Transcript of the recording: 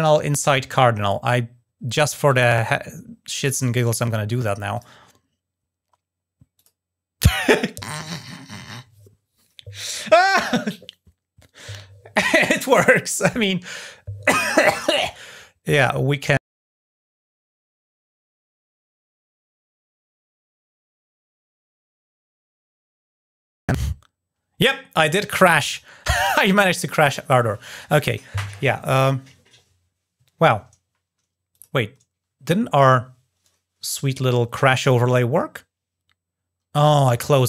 inside cardinal. Just for the shits and giggles, I'm gonna do that now. It works. I mean, yeah, we can. Yep, I did crash. I managed to crash Ardor. Okay, yeah. Wow. Wait, didn't our sweet little crash overlay work? Oh, I closed